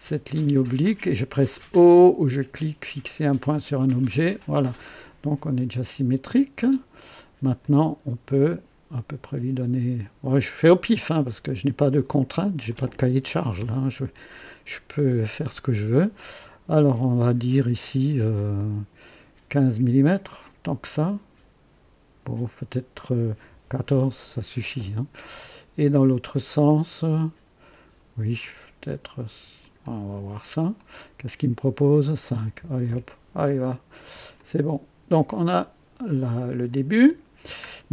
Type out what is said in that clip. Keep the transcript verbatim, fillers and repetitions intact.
cette ligne oblique et je presse O ou je clique fixer un point sur un objet. Voilà, donc on est déjà symétrique. Maintenant, on peut à peu près lui donner... Ouais, je fais au pif, hein, parce que je n'ai pas de contrainte, je n'ai pas de cahier de charge. Là, hein. je, je peux faire ce que je veux. Alors, on va dire ici euh, quinze millimètres, tant que ça. Bon, peut-être euh, quatorze, ça suffit. Hein. Et dans l'autre sens, euh, oui, peut-être... On va voir ça. Qu'est-ce qu'il me propose? cinq. Allez hop, allez va. C'est bon. Donc on a la, le début.